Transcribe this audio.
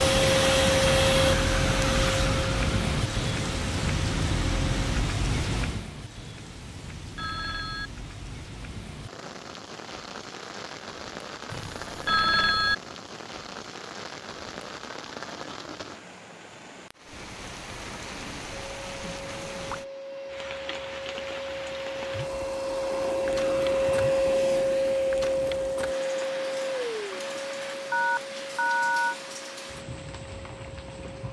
(no speech)